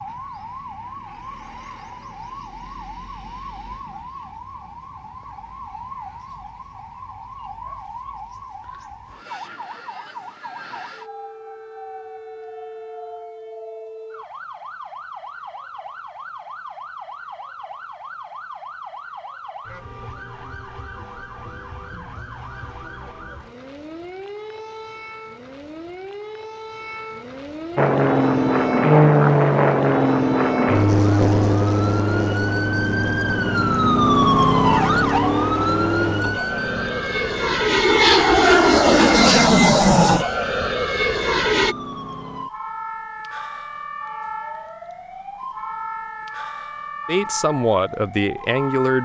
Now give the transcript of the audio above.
Somewhat of the angular